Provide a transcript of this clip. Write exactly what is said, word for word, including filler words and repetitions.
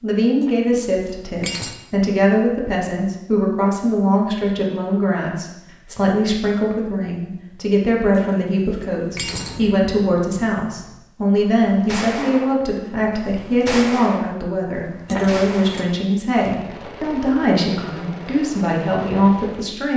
Levin gave the scythe to Tit, and together with the peasants, who were crossing the long stretch of mown grass, slightly sprinkled with rain, to get their bread from the heap of coats, he went towards his house. Only then he suddenly awoke to the fact that he had been wrong about the weather, and the rain was drenching his hay. "I'll die!" she cried. "Do somebody help me off with the string.